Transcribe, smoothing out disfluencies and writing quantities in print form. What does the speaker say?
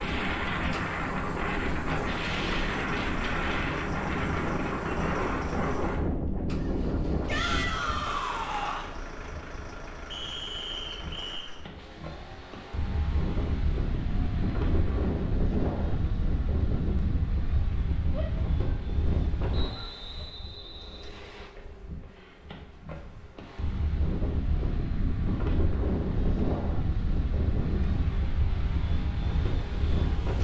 (no speech)